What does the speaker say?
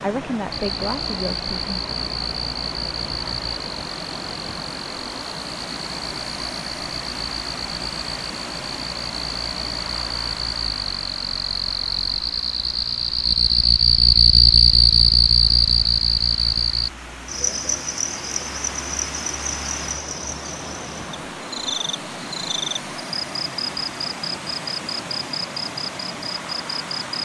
I reckon that big glass of yours taken.